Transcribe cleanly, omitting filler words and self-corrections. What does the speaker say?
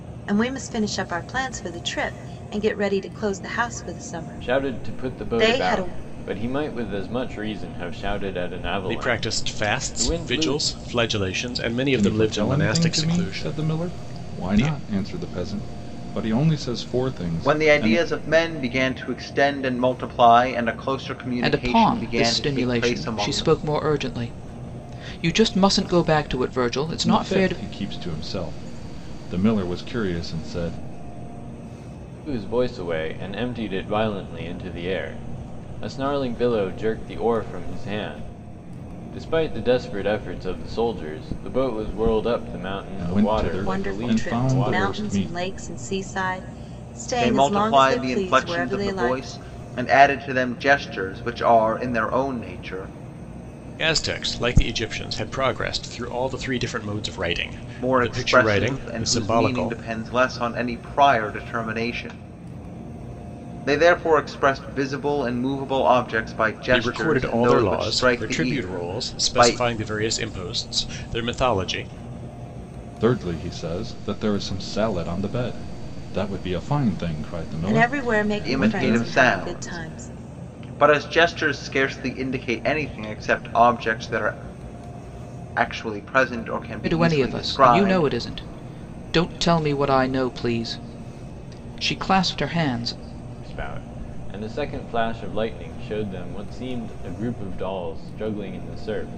and we must finish up our plans for the trip and get ready to close the house for the summer. Shouted to put the boat about, but he might with as much reason have shouted at an avalanche. They practiced fasts, vigils, flagellations, and many of them lived in monastic seclusion. Said the miller. Why not? Answered the peasant. But he only says 4 things. When the ideas of men began to extend and multiply, and a closer communication began to take place among them. She spoke more urgently. You just mustn't go back to it, Virgil. It's not fair to... He keeps to himself. The miller was curious and said... He his voice away and emptied it violently into the air. A snarling billow jerked the oar from his hand. Despite the desperate efforts of the soldiers, the boat was whirled up the mountain of water. Wonderful trips to mountains and lakes and seaside, staying as long as they pleased wherever they liked. They multiplied the inflections of the voice and added to them gestures which are, in their own nature. Aztecs, like the Egyptians, had progressed through all the 3 different modes of writing. More the picture writing, and whose meaning depends less on any prior determination. They therefore expressed visible and movable objects by gestures. They recorded all their laws, their tribute rolls, specifying the various imposts, their mythology. Thirdly, he says, that there is some salad on the bed. That would be a fine thing, cried the miller. And everywhere making imitative sounds. Good times. But as gestures scarcely indicate anything except objects that are actually present or can be easily described. To any of us, and you know it isn't. Don't tell me what I know, please. She clasped her hands. And the second flash of lightning showed them what seemed a group of dolls struggling in the surf.